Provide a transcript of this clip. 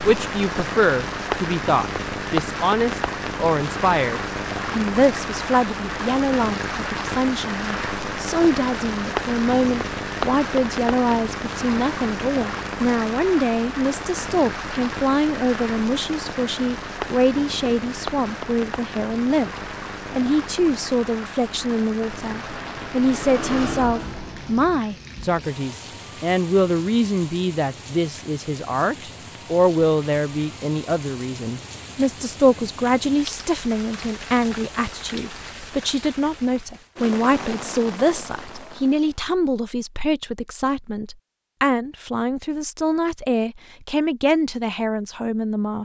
Which do you prefer to be thought, dishonest or inspired? And this was flooded with yellow light like a sunshine, so dazzling that for a moment Whitebird's yellow eyes could see nothing at all. Now one day Mr. Stork came flying over the mushy squishy rady shady swamp where the heron lived, and he too saw the reflection in the water, and he said to himself, "My!" Socrates, and will the reason be that this is his art, or will there be any other reason? Mr. Stork was gradually stiffening into an angry attitude, but she did not notice. When Whitebird saw this sight, he nearly tumbled off his perch with excitement, and, flying through the still night air, came again to the heron's home in the marsh.